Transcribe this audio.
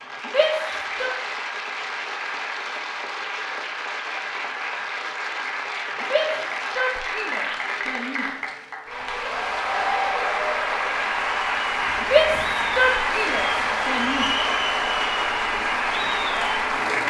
(no speech)